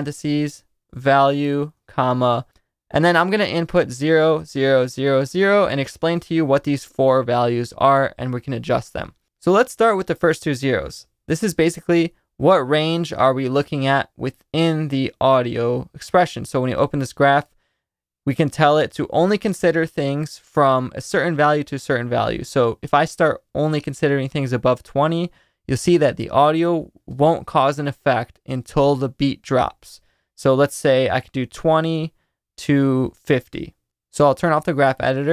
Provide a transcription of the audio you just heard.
parentheses, value, comma, and then I'm going to input 0, 0, 0, 0 and explain to you what these 4 values are, and we can adjust them. So let's start with the first 2 zeros. This is basically what range are we looking at within the audio expression. So when you open this graph, we can tell it to only consider things from a certain value to a certain value. So if I start only considering things above 20, you'll see that the audio won't cause an effect until the beat drops. So let's say I could do 20 to 50. So I'll turn off the graph editor